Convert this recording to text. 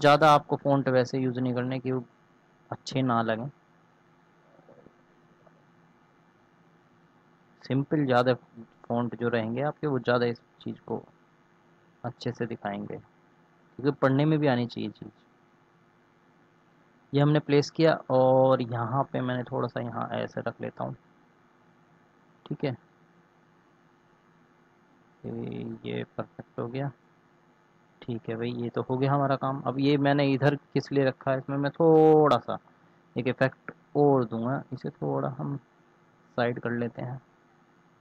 ज़्यादा आपको फ़ॉन्ट वैसे यूज़ नहीं करने कि वो अच्छे ना लगें, सिंपल ज़्यादा फ़ॉन्ट जो रहेंगे आपके वो ज़्यादा इस चीज़ को अच्छे से दिखाएंगे, क्योंकि पढ़ने में भी आनी चाहिए चीज़। ये हमने प्लेस किया और यहाँ पे मैंने थोड़ा सा यहाँ ऐसे रख लेता हूँ, ठीक है, ये परफेक्ट हो गया। ठीक है भाई, ये तो हो गया हमारा काम। अब ये मैंने इधर किस लिए रखा है, इसमें मैं थोड़ा सा एक इफेक्ट और दूंगा, इसे थोड़ा हम साइड कर लेते हैं,